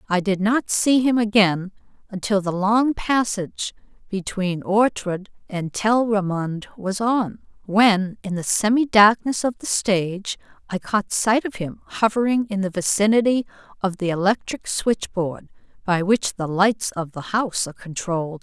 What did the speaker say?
I did not see him again until the long passage between Ortrud and Telramund was on, when, in the semi-darkness of the stage, I caught sight of him hovering in the vicinity of the electric switchboard by which the lights of the house are controlled.